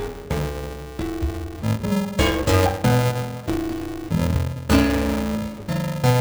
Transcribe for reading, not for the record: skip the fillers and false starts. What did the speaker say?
(no speech)